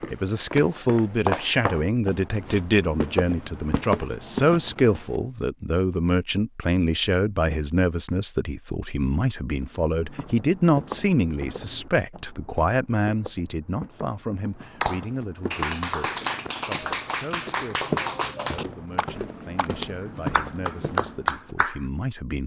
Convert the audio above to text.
It was a skillful bit of shadowing the detective did on the journey to the metropolis, so skillful that though the merchant plainly showed by his nervousness that he thought he might have been followed, he did not seemingly suspect the quiet man seated not far from him reading a little green book. So skillful that though the merchant plainly showed by his nervousness that he thought he might have been